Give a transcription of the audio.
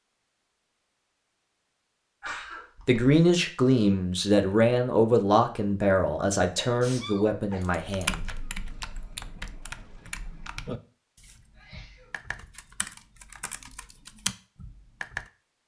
The greenish gleams that ran over lock and barrel as I turned the weapon in my hand.